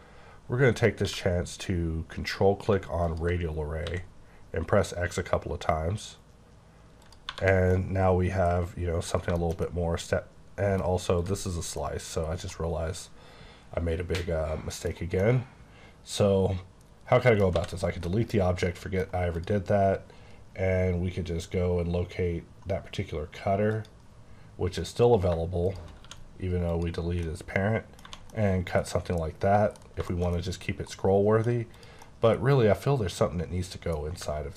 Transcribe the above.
We're going to take this chance to control click on radial array and press X a couple of times. And now we have, something a little bit more step. And also this is a slice, so I just realized I made a big mistake again. So how can I go about this? I could delete the object, forget I ever did that, and we could just go and locate that particular cutter, which is still available even though we deleted its parent, and cut something like that if we want to just keep it scroll worthy. But really I feel there's something that needs to go inside of